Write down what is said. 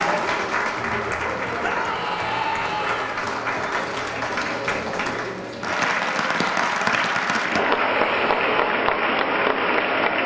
(no speech)